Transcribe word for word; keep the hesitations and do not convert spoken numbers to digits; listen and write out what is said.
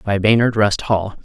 by Baynard Rust Hall.